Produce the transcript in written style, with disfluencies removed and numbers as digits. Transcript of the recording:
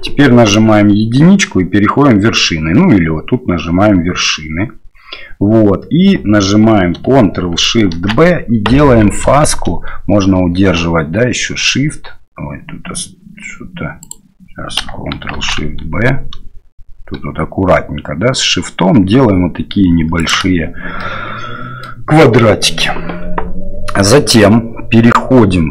Теперь нажимаем единичку и переходим в вершины. Ну или вот тут нажимаем вершины. Вот. И нажимаем Ctrl-Shift-B и делаем фаску. Можно удерживать, да, еще Shift. Ой, тут что-то. Сейчас Ctrl-Shift-B. Тут вот аккуратненько, да, с шифтом делаем вот такие небольшие квадратики. Затем переходим